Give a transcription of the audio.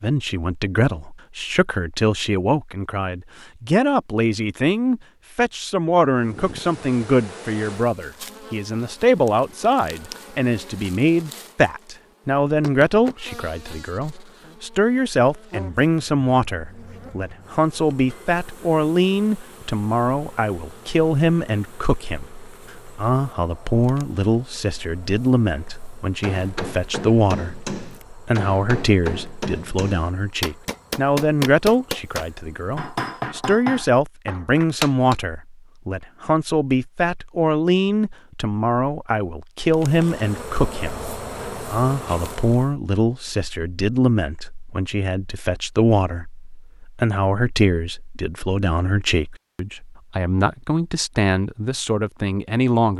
Then she went to Gretel, shook her till she awoke, and cried, "Get up, lazy thing! Fetch some water and cook something good for your brother. He is in the stable outside, and is to be made fat." "Now then, Gretel," she cried to the girl, "stir yourself and bring some water. Let Hansel be fat or lean, tomorrow I will kill him and cook him." Ah, how the poor little sister did lament when she had to fetch the water, and how her tears did flow down her cheek. "Now then, Gretel," she cried to the girl, "stir yourself and bring some water. Let Hansel be fat or lean, tomorrow I will kill him and cook him." Ah, how the poor little sister did lament when she had to fetch the water, and how her tears did flow down her cheek. I am not going to stand this sort of thing any longer.